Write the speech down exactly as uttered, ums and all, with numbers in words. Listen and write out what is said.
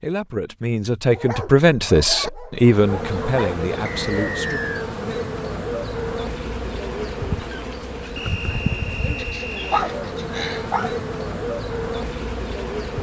Elaborate means are taken to prevent this, even compelling the absolute strict.